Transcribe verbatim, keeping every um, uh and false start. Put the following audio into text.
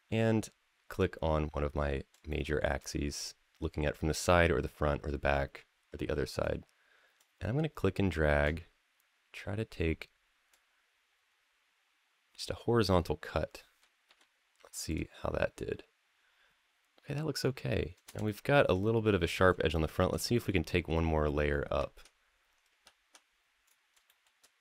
and click on one of my major axes, looking at from the side or the front or the back or the other side. And I'm going to click and drag, try to take just a horizontal cut. Let's see how that did. Okay, that looks okay. And we've got a little bit of a sharp edge on the front. Let's see if we can take one more layer up.